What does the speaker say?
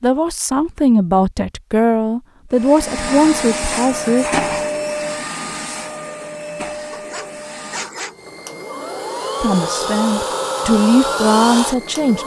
There was something about that girl that was at once repulsive Thomas Frank. To leave France had changed